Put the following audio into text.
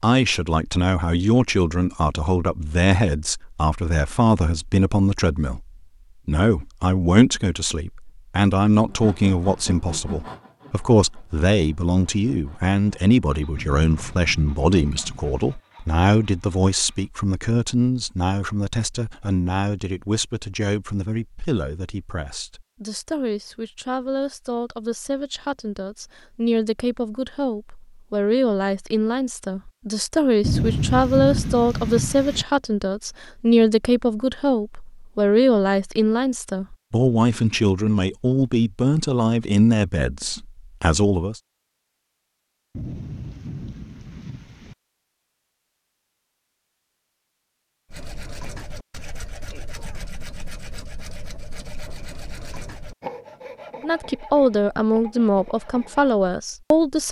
I should like to know how your children are to hold up their heads after their father has been upon the treadmill. No, I won't go to sleep, and I'm not talking of what's impossible. Of course, they belong to you, and anybody but your own flesh and body, Mr. Caudle. Now did the voice speak from the curtains, now from the tester, and now did it whisper to Job from the very pillow that he pressed. The stories which travellers told of the savage Hottentots near the Cape of Good Hope were realized in Leinster. The stories which travellers told of the savage Hottentots near the Cape of Good Hope were realized in Leinster. Your wife and children may all be burnt alive in their beds, as all of us. Not keep order among the mob of camp followers. All the